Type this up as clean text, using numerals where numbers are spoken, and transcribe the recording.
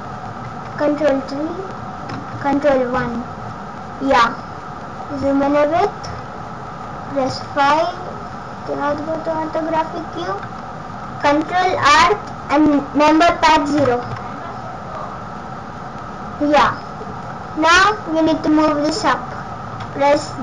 Control 3, Control 1. Yeah. Zoom in a bit. Press 5. Do not go to orthographic view. Control R and number pad 0. Yeah. Now we need to move this up. Press